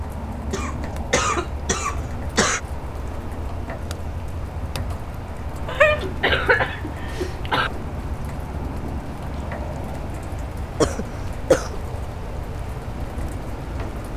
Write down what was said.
(no speech)